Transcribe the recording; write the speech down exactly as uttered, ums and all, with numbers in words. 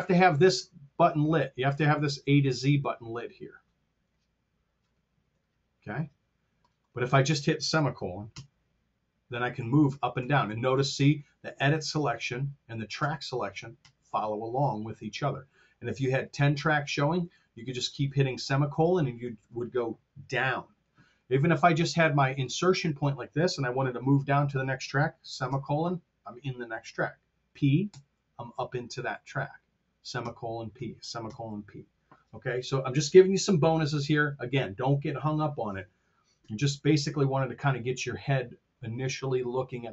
to have this button lit. You have to have this A to Z button lit here. Okay? But if I just hit semicolon, then I can move up and down. And notice, see, the edit selection and the track selection follow along with each other. And if you had ten tracks showing, you could just keep hitting semicolon and you would go down. Even if I just had my insertion point like this and I wanted to move down to the next track, semicolon, I'm in the next track. P, I'm up into that track. Semicolon P, semicolon P. Okay, so I'm just giving you some bonuses here. Again, don't get hung up on it. You just basically wanted to kind of get your head initially looking at